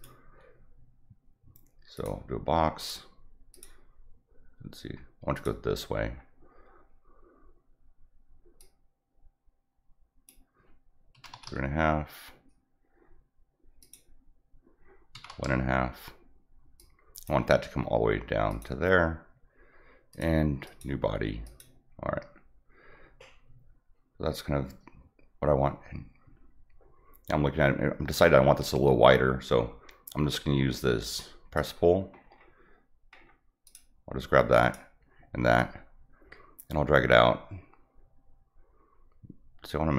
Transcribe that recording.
So do a box. Let's see. I want to go this way. 3.5. 1.5. I want that to come all the way down to there. And new body. All right. So that's kind of what I want. I'm looking at it. I'm decided I want this a little wider, so I'm just going to use this press pull. I'll just grab that, and I'll drag it out. So I want to